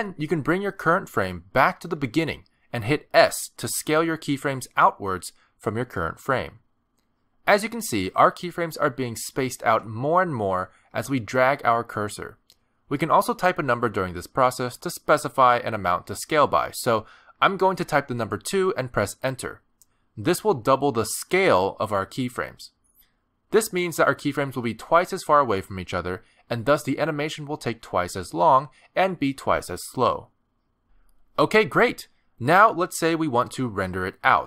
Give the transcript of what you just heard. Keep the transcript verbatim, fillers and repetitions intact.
Then you can bring your current frame back to the beginning and hit S to scale your keyframes outwards from your current frame. As you can see, our keyframes are being spaced out more and more as we drag our cursor. We can also type a number during this process to specify an amount to scale by, so I'm going to type the number two and press enter. This will double the scale of our keyframes. This means that our keyframes will be twice as far away from each other, and thus the animation will take twice as long and be twice as slow. Okay, great! Now let's say we want to render it out.